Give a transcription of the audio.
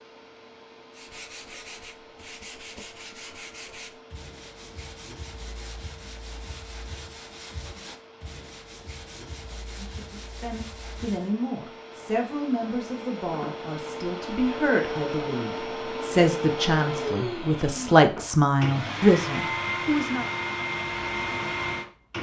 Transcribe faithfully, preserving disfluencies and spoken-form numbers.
Then, did any more. "Several members of the Bar are still to be heard, I believe," says the Chancellor, with a slight smile. "Prisoner, who is not